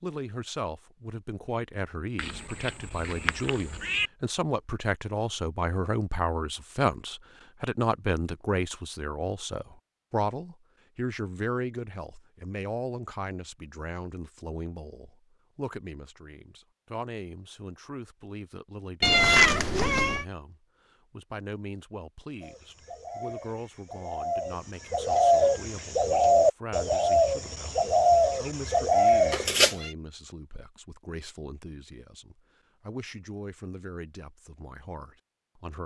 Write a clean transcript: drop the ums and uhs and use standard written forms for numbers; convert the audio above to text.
Lily herself would have been quite at her ease, protected by Lady Julia, and somewhat protected also by her own powers of fence, had it not been that Grace was there also. Broddle, here's your very good health, and may all unkindness be drowned in the flowing bowl. Look at me, Mr. Eames. John Eames, who in truth believed that Lily did him, was by no means well pleased. When the girls were gone, did not make himself so agreeable to his old friend as he should have done. "Oh, Mr. Eames," exclaimed Mrs. Lupex with graceful enthusiasm, "I wish you joy from the very depth of my heart." On her